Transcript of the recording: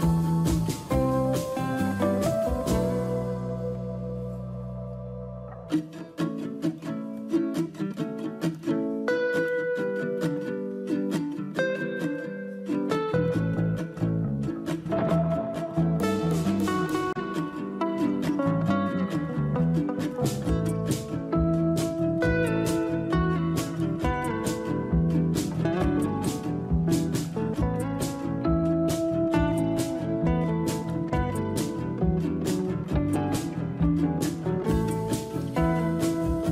(no speech)